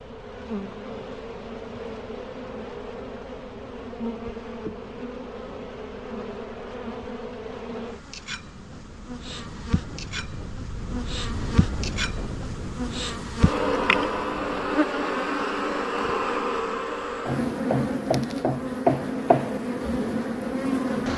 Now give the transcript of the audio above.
(no speech)